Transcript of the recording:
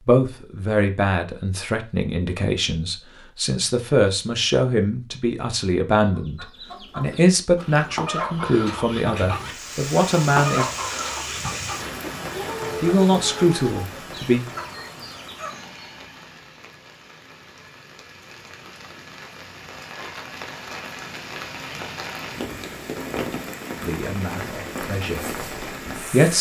both very bad and threatening indications, since the first must show him to be utterly abandoned, and it is but natural to conclude from the other that what a man is, he will not scruple to be a man of pleasure. Yet